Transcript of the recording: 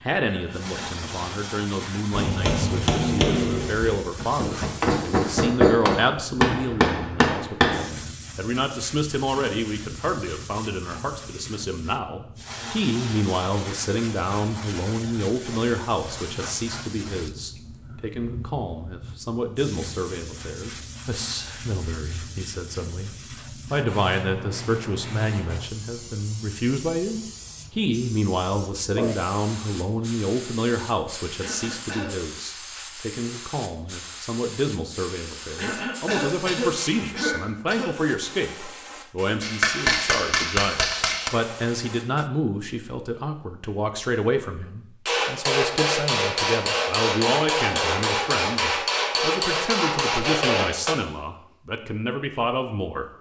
Had any of them looked in upon her during those moonlight nights which preceded the burial of her father, they would have seen the girl absolutely alone in the house with the dead man. Had we not dismissed him already, we could hardly have found it in our hearts to dismiss him now. He, meanwhile, was sitting down alone in the old familiar house which had ceased to be his, taking a calm, if somewhat dismal survey of affairs. "Miss Milbury," he said suddenly, "I divine that this virtuous man you mention has been refused by you?" He, meanwhile, was sitting down alone in the old familiar house which had ceased to be his, taking a calm, if somewhat dismal survey of affairs. "Almost as if I had foreseen this, and I'm thankful for your escape, though I am sincerely sorry for Giles." But as he did not move, she felt it awkward to walk straight away from him, and so they stood silently together. "I'll do all I can for him as a friend, but as a pretender to the position of my son-in-law, that can never be thought of more."